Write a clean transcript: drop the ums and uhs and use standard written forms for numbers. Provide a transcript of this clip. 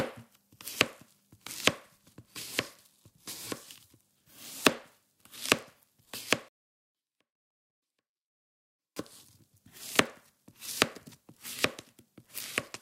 (no speech)